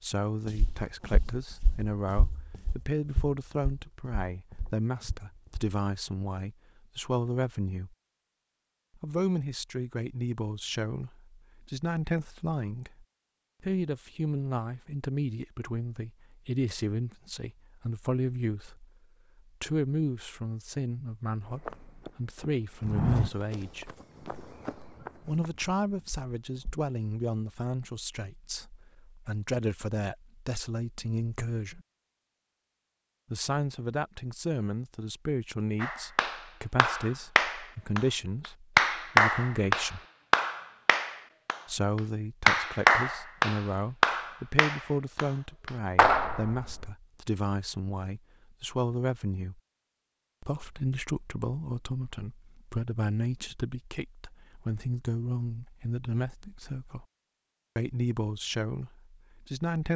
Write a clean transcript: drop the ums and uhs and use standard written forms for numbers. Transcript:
So the tax collectors, in a row, appeared before the throne to pray their master to devise some way to swell the revenue. Of Roman history great Niebuhr's shown, it is 9/10 lying. Period of human life intermediate between the idiocy of infancy and the folly of youth, 2 removes from the sin of manhood, and 3 from the remorse of age. One of a tribe of savages dwelling beyond the financial straits, and dreaded for their desolating incursion. The science of adapting sermons to the spiritual needs, capacities, and conditions of the congregation. So the tax collectors, in a row, appeared before the throne to pray their master to devise some way to swell the revenue. Puffed, indestructible automaton, bred by nature to be kicked when things go wrong in the domestic circle. Great Niebuhr's shown, it is 9/10